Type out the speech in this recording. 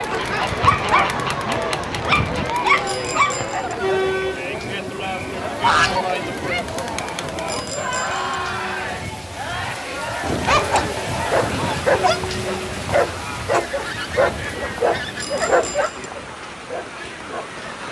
(no speech)